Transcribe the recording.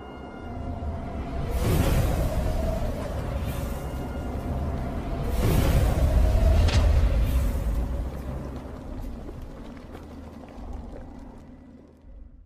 (no speech)